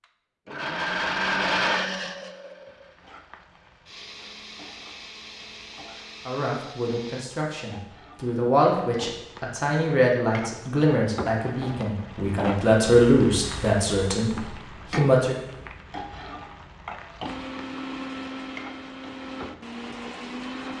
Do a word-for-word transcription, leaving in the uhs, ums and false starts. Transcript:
A rough wooden construction. Through the wall of which a tiny red light glimmered like a beacon. "We can't let her loose, that's certain," he muttered.